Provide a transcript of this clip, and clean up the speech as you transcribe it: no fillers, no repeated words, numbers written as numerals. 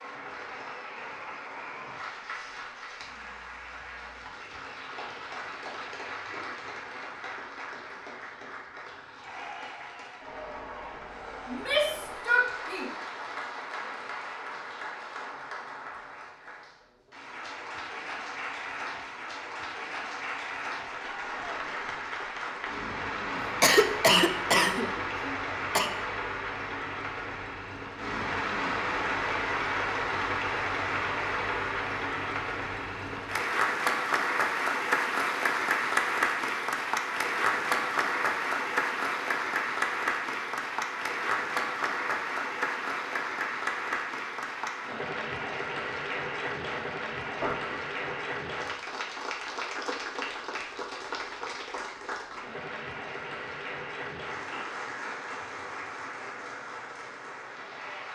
(no speech)